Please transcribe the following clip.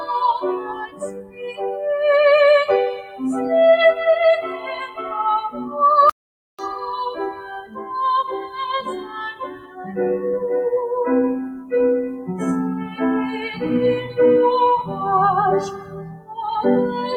(no speech)